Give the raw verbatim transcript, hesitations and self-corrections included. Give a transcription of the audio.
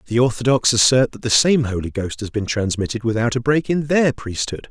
The Orthodox assert that the same Holy Ghost has been transmitted without a break in their priesthood.